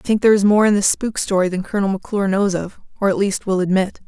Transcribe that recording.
I think there is more in this spook story than Colonel McClure knows of, or at least will admit.